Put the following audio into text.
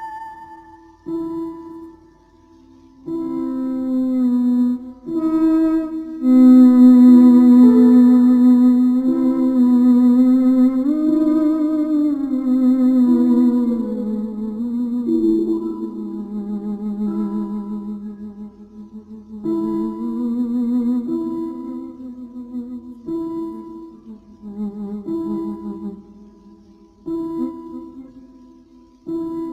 (no speech)